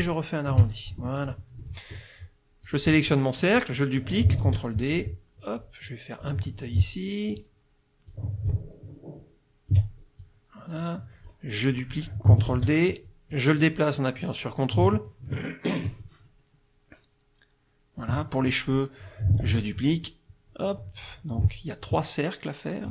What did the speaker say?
je refais un arrondi. Voilà. Je sélectionne mon cercle, je le duplique, CTRL D, hop, je vais faire un petit œil ici. Voilà. Je duplique, CTRL D, je le déplace en appuyant sur CTRL. Voilà, pour les cheveux, je duplique. Hop, donc il y a 3 cercles à faire.